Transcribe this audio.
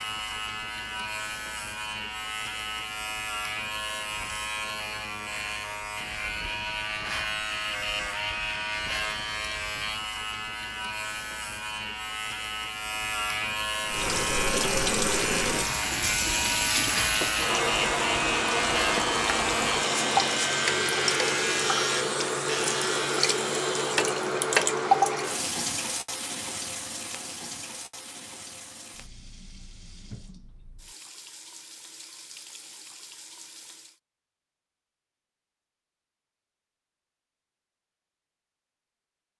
(no speech)